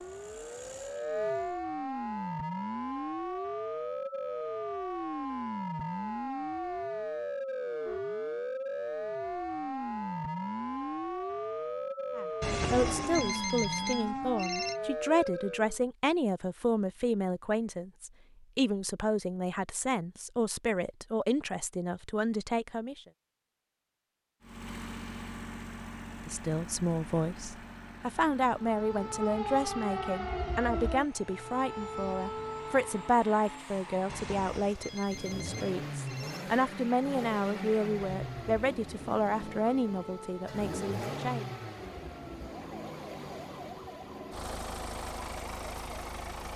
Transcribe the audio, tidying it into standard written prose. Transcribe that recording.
Though it still was full of stinging thorns, she dreaded addressing any of her former female acquaintance, even supposing they had sense, or spirit, or interest enough to undertake her mission. The still, small voice. I found out Mary went to learn dressmaking, and I began to be frightened for her, for it's a bad life for a girl to be out late at night in the streets, and after many an hour of weary work, they're ready to follow after any novelty that makes a little change.